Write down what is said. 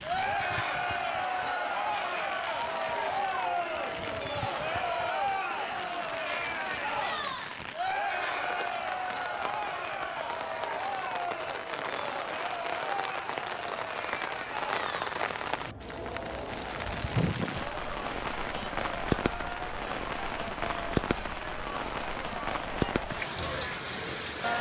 (no speech)